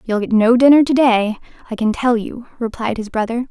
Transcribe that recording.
"You'll get no dinner today, I can tell you," replied his brother.